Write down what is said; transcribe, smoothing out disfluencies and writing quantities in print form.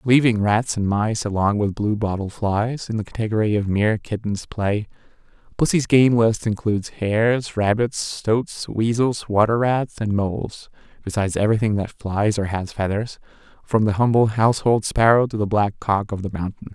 leaving rats and mice along with bluebottle flies in the category of mere kittens play. Pussy's game list includes hares, rabbits, toads, weasels, water rats, and moles, besides everything that flies or has feathers, from the humble household sparrow to the black cock of the mountain.